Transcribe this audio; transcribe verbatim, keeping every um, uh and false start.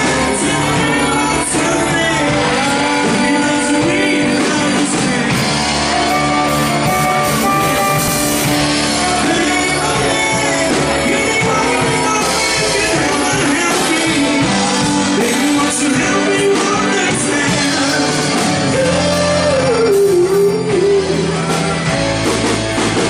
(no speech)